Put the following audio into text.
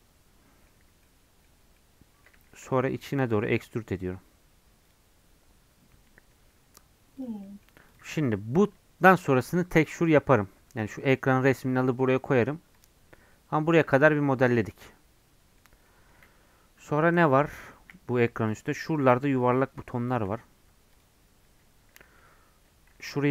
Sonra içine doğru ekstrüt ediyorum. Şimdi bundan sonrasını tekstür yaparım. Yani şu ekran resmini alıp buraya koyarım. Ama buraya kadar bir modelledik. Sonra ne var bu ekran üstte? Şuralarda yuvarlak butonlar var. Şurayı